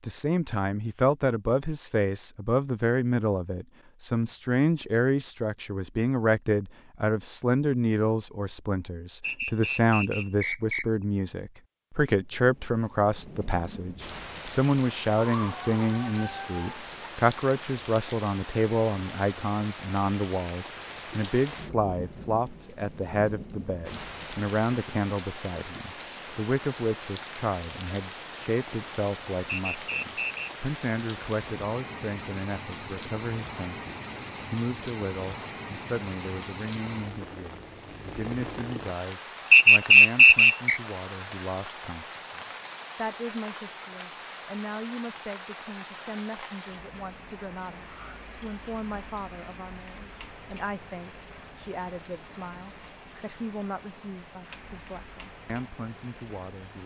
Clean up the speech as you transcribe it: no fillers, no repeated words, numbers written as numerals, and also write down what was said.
the same time he felt that above his face, above the very middle of it, some strange airy structure was being erected out of slender needles or splinters, to the sound of this whispered music. Cricket chirped from across the passage. Someone was shouting and singing in the street. Cockroaches rustled on the table, on the icons, and on the walls, and a big fly flopped at the head of the bed and around the candle beside him, the wick of which was charred and had shaped itself like a mushroom. Prince Andrew collected all his strength in an effort to recover his senses. He moved a little, and suddenly there was a ringing in his ears, a dimness in his eyes, and like a man plunged into water, he lost consciousness. That is my sister, and now you must beg the king to send messengers at once to Granada, to inform my father of our marriage. And I think, she added with a smile, that he will not refuse us his blessing. The man plunged into water.